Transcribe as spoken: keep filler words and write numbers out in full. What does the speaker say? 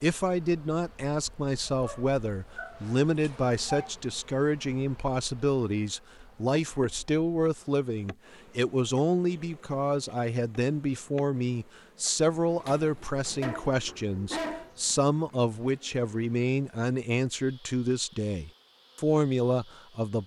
If I did not ask myself whether, limited by such discouraging impossibilities, life were still worth living, it was only because I had then before me several other pressing questions, some of which have remained unanswered to this day. Formula of the